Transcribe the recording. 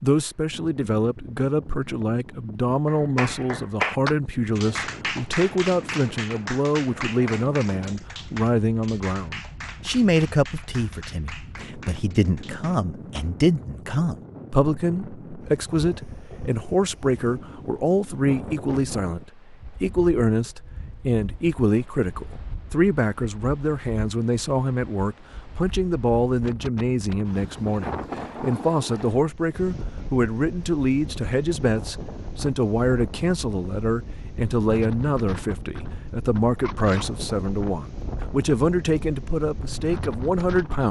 Those specially developed gutta-percha-like abdominal muscles of the hardened pugilist will take without flinching a blow which would leave another man writhing on the ground. She made a cup of tea for Timmy, but he didn't come and didn't come. Publican, exquisite, and horsebreaker were all three equally silent, equally earnest, and equally critical. 3 backers rubbed their hands when they saw him at work punching the ball in the gymnasium next morning. And Fawcett, the horsebreaker, who had written to Leeds to hedge his bets, sent a wire to cancel the letter and to lay another 50 at the market price of 7 to 1, which have undertaken to put up a stake of £100